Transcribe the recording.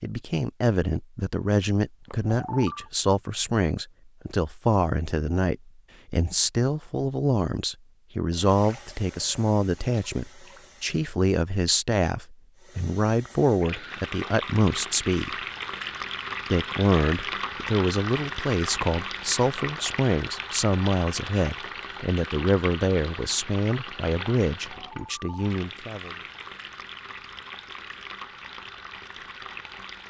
It became evident that the regiment could not reach Sulphur Springs until far into the night, and still full of alarms, he resolved to take a small detachment, chiefly of his staff, and ride forward at the utmost speed. Dick learned that there was a little place called Sulphur Springs some miles ahead, and that the river there was spanned by a bridge which the Union cavalry